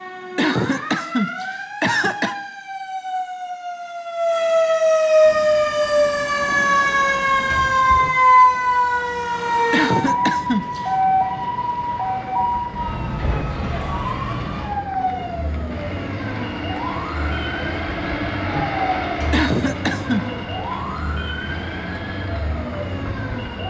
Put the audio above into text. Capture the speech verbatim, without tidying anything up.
(no speech)